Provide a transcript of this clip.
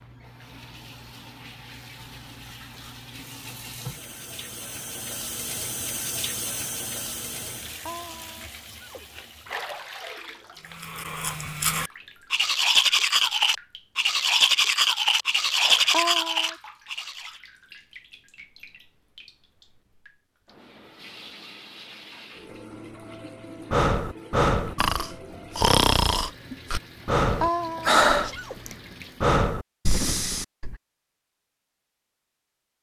(no speech)